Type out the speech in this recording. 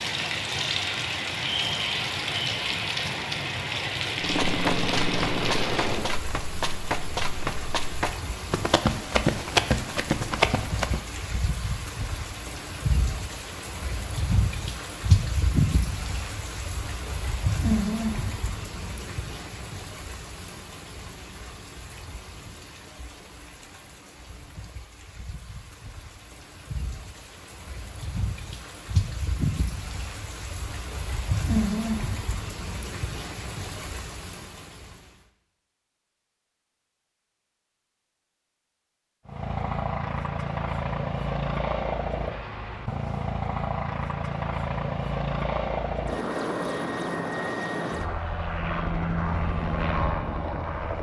(no speech)